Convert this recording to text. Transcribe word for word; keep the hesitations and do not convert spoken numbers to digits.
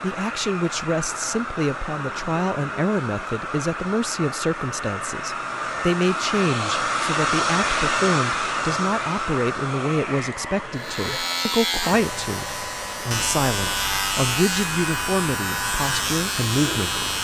The action which rests simply upon the trial and error method is at the mercy of circumstances. They may change so that the act performed does not operate in the way it was expected to. Go quietude, on silence, on rigid uniformity of posture and movement.